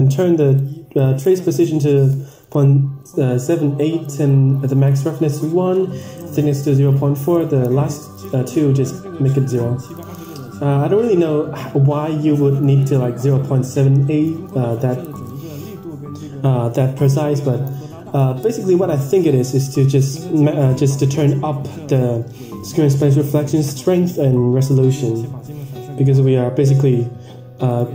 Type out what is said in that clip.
And turn the trace position to 0.78 and the max roughness to 1, thickness to 0.4, the last two just make it 0. I don't really know why you would need to like 0.78 that precise, but basically what I think it is to just to turn up the screen space reflection strength and resolution, because we are basically